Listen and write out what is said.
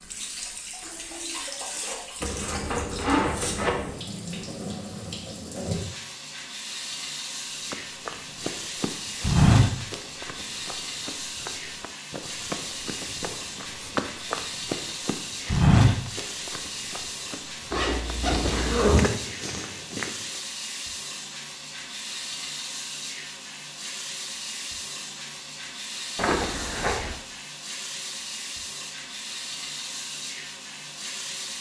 (no speech)